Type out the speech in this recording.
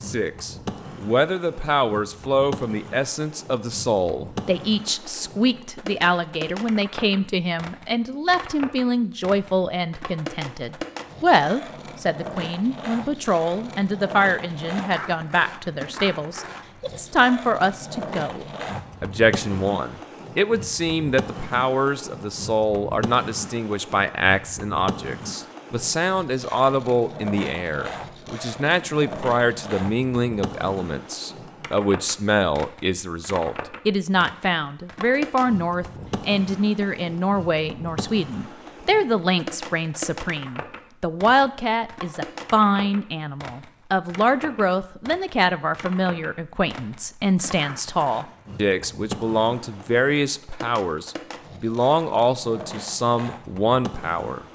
6. Whether the powers flow from the essence of the soul. They each squeaked the alligator when they came to him, and left him feeling joyful and contented. "Well," said the Queen, when the patrol and the fire engine had gone back to their stables, "it's time for us to go." Objection 1. It would seem that the powers of the soul are not distinguished by acts and objects. But sound is audible in the air, which is naturally prior to the mingling of elements, of which smell is the result. It is not found very far north, and neither in Norway nor Sweden. There the lynx reigns supreme. The wildcat is a fine animal, of larger growth than the cat of our familiar acquaintance, and stands tall. Objects which belong to various powers belong also to some one power.